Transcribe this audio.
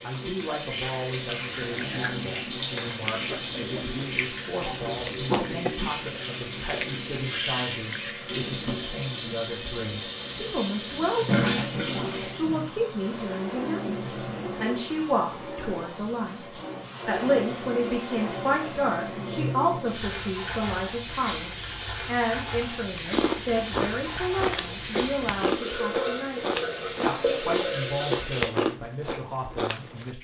I do like a ball with necessarily mark. If you use a sports ball, you use any pocket of the tightly fitting sizes if you can change the other three. Oh, Miss Wilson, who will keep me during the night? And she walked toward the light. At length, when it became quite dark, she also perceived the lighted cottage, and, entering it, said very politely to be allowed to pass the night. Quite involved by Mr. Hawthorne and Mr.